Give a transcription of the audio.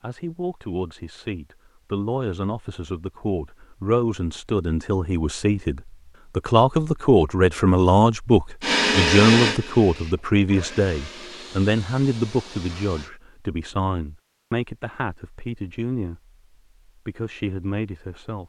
As he walked towards his seat, the lawyers and officers of the court rose and stood until he was seated. The clerk of the court read from a large book the journal of the court of the previous day, and then handed the book to the judge to be signed. Make it the hat of Peter Jr., because she had made it herself.